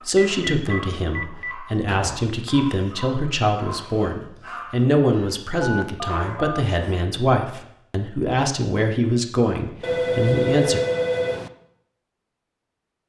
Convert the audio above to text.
So she took them to him, and asked him to keep them till her child was born. And no one was present at the time but the headman's wife, who asked him where he was going, and he answered,